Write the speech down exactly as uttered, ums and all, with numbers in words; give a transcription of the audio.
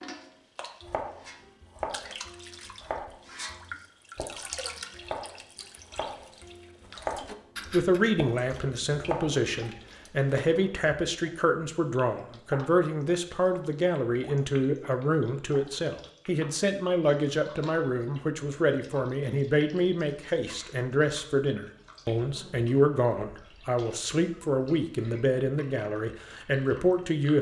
With a reading lamp in the central position, and the heavy tapestry curtains were drawn, converting this part of the gallery into a room to itself. He had sent my luggage up to my room, which was ready for me, and he bade me make haste and dress for dinner. And you are gone. I will sleep for a week in the bed in the gallery, and report to you